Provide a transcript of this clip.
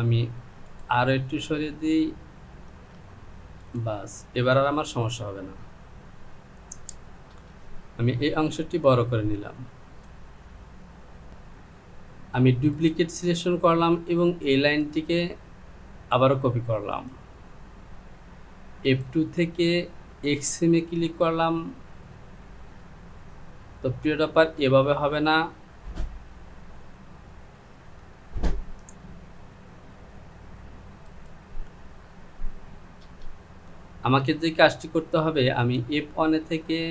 আমি আরো একটু সরিয়ে দিই, বাস এবার আর আমার সমস্যা হবে না। আমি এই অংশটি বড় করে নিলাম, আমি ডুপ্লিকেট সিলেকশন করলাম এবং এই লাইনটিকে আবারও কপি করলাম। F2 থেকে XM এ ক্লিক করলাম। তো প্রিয় টপার এভাবে হবে না, আমাকে যে কাজটি করতে হবে, আমি F1 থেকে